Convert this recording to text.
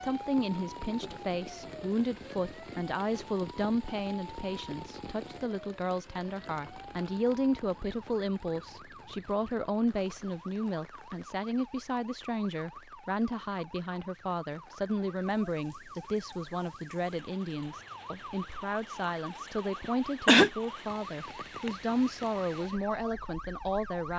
Something in his pinched face, wounded foot, and eyes full of dumb pain and patience touched the little girl's tender heart, and yielding to a pitiful impulse, she brought her own basin of new milk and, setting it beside the stranger, ran to hide behind her father, suddenly remembering that this was one of the dreaded Indians, in proud silence, till they pointed to the poor father, whose dumb sorrow was more eloquent than all their